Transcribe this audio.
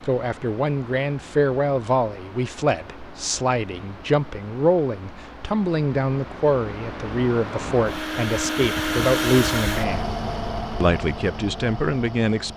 So after one grand farewell volley, we fled, sliding, jumping, rolling, tumbling down the quarry at the rear of the fort, and escaped without losing a man. Lightly kept his temper and began